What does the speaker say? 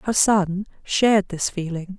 Her son shared this feeling.